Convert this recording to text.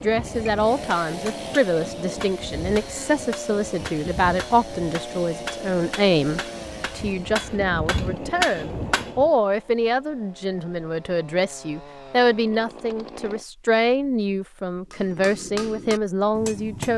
Dress is at all times a frivolous distinction, and excessive solicitude about it often destroys its own aim. To you just now was a return, or if any other gentleman were to address you, there would be nothing to restrain you from conversing with him as long as you chose.